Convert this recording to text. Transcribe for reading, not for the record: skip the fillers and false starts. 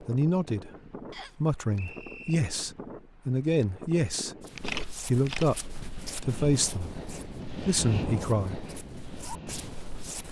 Then he nodded, muttering, "Yes," and again, "Yes." He looked up to face them. "Listen," he cried.